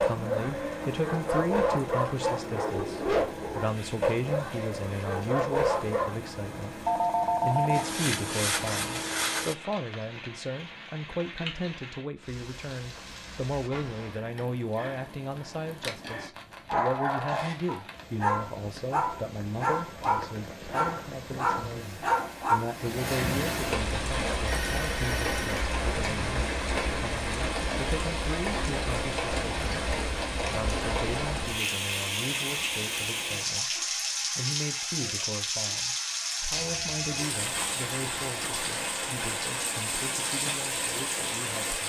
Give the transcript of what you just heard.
Commonly, it took him 3 to accomplish this distance, but on this occasion he was in an unusual state of excitement, and he made speed before falling. So far as I am concerned, I'm quite contented to wait for your return, the more willingly that I know you are acting on the side of justice. But what would you have me do? You know also that my mother has entire confidence in me, and that it will go years to think that it took him 3 to accomplish this distance. On this occasion, he was in an unusual state of excitement, and he made speed before falling. Pious-minded even, the very soul sister, you did this in persecuting those souls that you helped.